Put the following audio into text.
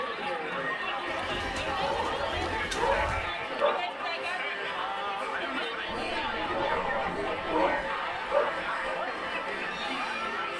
(no speech)